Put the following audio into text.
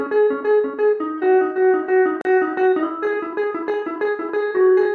(no speech)